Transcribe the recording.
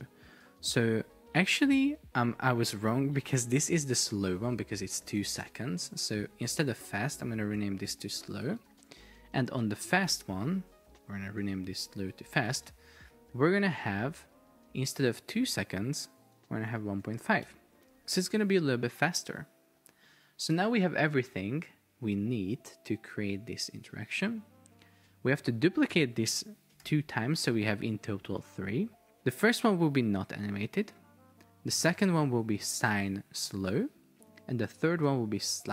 So actually, I was wrong, because this is the slow one because it's 2 seconds. So instead of fast, I'm going to rename this to slow. And on the fast one, we're going to rename this slow to fast. We're going to have, instead of 2 seconds, we're going to have 1.5. So it's going to be a little bit faster. So now we have everything we need to create this interaction. We have to duplicate this 2 times, so we have in total 3. The first one will be not animated. The second one will be sine slow. And the third one will be slide.